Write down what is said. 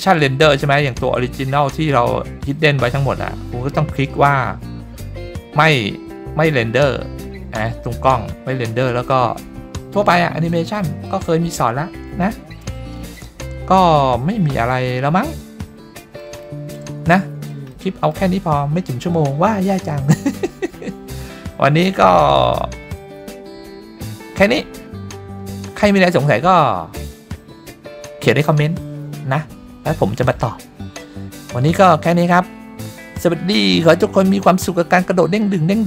ชั่นเรนเดอร์ใช่ไหมอย่างตัวออริจินอลที่เราฮิดเด้นไว้ทั้งหมดอ่ะคุณก็ต้องคลิกว่าไม่เรนเดอร์ตรงกล้องไม่เรนเดอร์แล้วก็ทั่วไปแอนิเมชันก็เคยมีสอนแล้วนะก็ไม่มีอะไรแล้วมั้งนะคลิปเอาแค่นี้พอไม่ถึงชั่วโมงว่าแย่จัง วันนี้ก็แค่นี้ใครมีอะไรสงสัยก็เขียนในคอมเมนต์นะแล้วผมจะมาตอบวันนี้ก็แค่นี้ครับสวัสดีขอให้ทุกคนมีความสุขกับการกระโดดเด้งดึง